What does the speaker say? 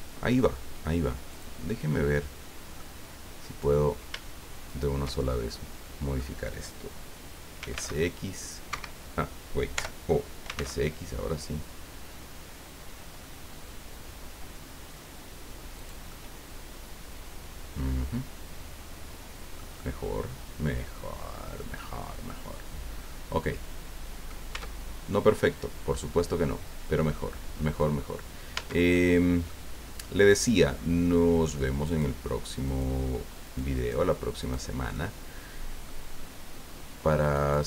Ahí va. Déjenme ver si puedo de una sola vez modificar esto. SX. SX, ahora sí. Mejor. Ok. No perfecto, por supuesto que no, pero mejor. Le decía, nos vemos en el próximo video, la próxima semana, para